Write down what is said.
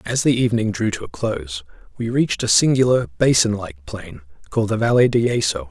As the evening drew to a close, we reached a singular, basin-like plain called the Valle d'Aso.